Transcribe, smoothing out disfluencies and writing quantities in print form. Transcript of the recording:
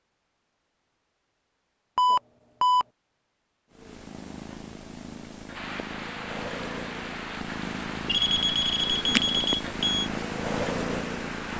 (no speech)